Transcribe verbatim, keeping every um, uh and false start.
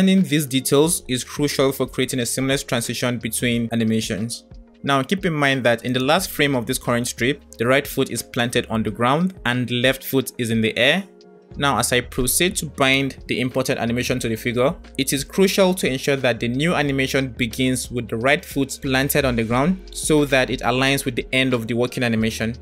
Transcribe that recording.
Understanding these details is crucial for creating a seamless transition between animations. Now keep in mind that in the last frame of this current strip, the right foot is planted on the ground and the left foot is in the air. Now as I proceed to bind the imported animation to the figure, it is crucial to ensure that the new animation begins with the right foot planted on the ground so that it aligns with the end of the working animation.